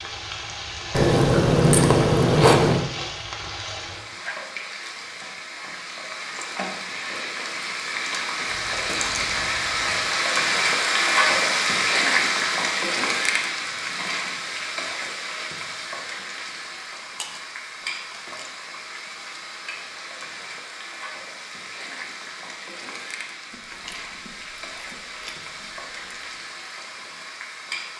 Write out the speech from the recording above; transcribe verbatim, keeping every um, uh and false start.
(no speech)